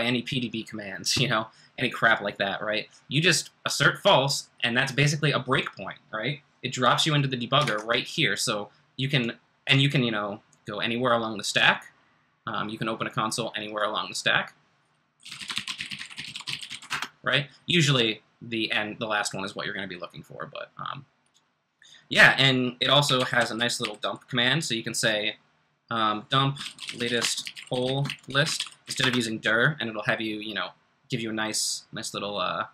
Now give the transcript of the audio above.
any PDB commands, you know, any crap like that, right? You just assert false, and that's basically a breakpoint, right? It drops you into the debugger right here, so you can, you know, go anywhere along the stack. You can open a console anywhere along the stack, right? Usually the last one is what you're going to be looking for, but yeah, and it also has a nice little dump command, so you can say dump latest poll list instead of using dir, and it'll have you, you know, give you a nice little